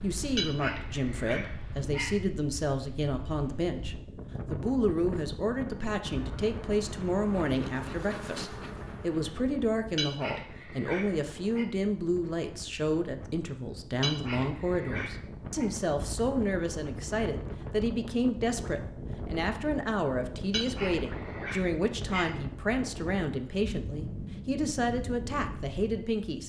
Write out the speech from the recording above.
"You see," remarked Jimfred, as they seated themselves again upon the bench, "the Boolooroo has ordered the patching to take place tomorrow morning after breakfast." It was pretty dark in the hall, and only a few dim blue lights showed at intervals down the long corridors. He was himself so nervous and excited that he became desperate, and after an hour of tedious waiting, during which time he pranced around impatiently, he decided to attack the hated Pinkies